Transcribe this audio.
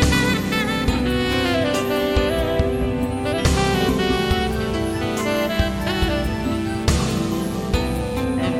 (no speech)